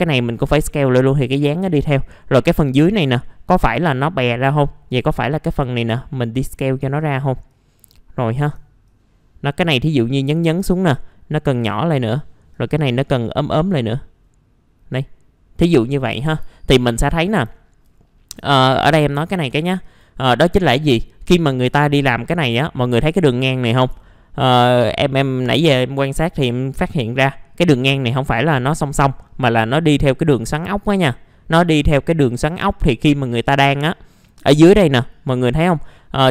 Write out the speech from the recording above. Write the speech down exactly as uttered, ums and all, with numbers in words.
Cái này mình cũng phải scale lại luôn thì cái dáng nó đi theo. Rồi cái phần dưới này nè, có phải là nó bè ra không? Vậy có phải là cái phần này nè mình đi scale cho nó ra không? Rồi ha. Nó cái này thí dụ như nhấn nhấn xuống nè, nó cần nhỏ lại nữa. Rồi cái này nó cần ốm ốm lại nữa. Đây, thí dụ như vậy ha. Thì mình sẽ thấy nè, à, ở đây em nói cái này cái nhá, à, đó chính là cái gì? Khi mà người ta đi làm cái này á, mọi người thấy cái đường ngang này không? À, em em nãy giờ em quan sát thì em phát hiện ra cái đường ngang này không phải là nó song song, mà là nó đi theo cái đường xoắn ốc á nha. Nó đi theo cái đường xoắn ốc thì khi mà người ta đang á, ở dưới đây nè, mọi người thấy không? À,